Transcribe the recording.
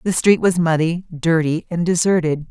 The street was muddy, dirty, and deserted.